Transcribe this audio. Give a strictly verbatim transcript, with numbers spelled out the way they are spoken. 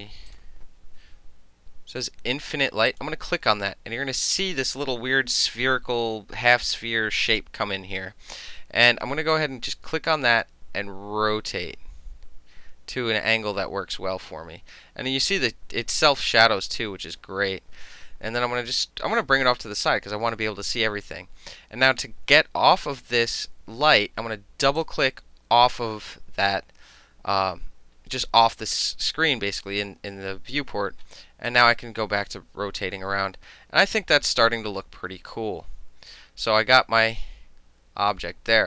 says infinite light. I'm going to click on that, and you're going to see this little weird spherical half sphere shape come in here. And I'm going to go ahead and just click on that and rotate to an angle that works well for me. And then you see that it self shadows too, which is great. And then I'm going to just I'm going to bring it off to the side because I want to be able to see everything. And now to get off of this light, I'm going to double click off of that, um, just off this screen basically in, in the viewport. And now I can go back to rotating around. And I think that's starting to look pretty cool. So I got my object there.